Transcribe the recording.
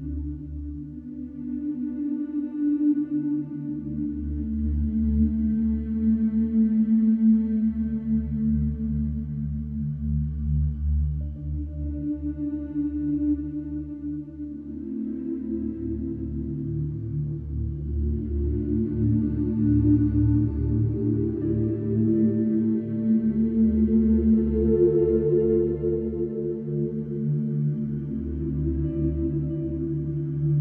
(no speech)